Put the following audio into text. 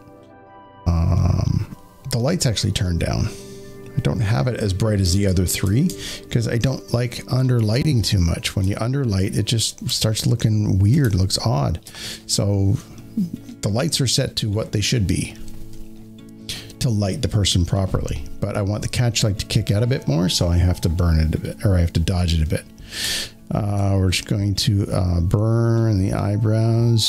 The light's actually turned down. I don't have it as bright as the other three because I don't like underlighting too much. When you underlight, it just starts looking weird, looks odd. So the lights are set to what they should be to light the person properly. But I want the catch light to kick out a bit more, so I have to burn it a bit, or I have to dodge it a bit. We're just going to burn the eyebrows.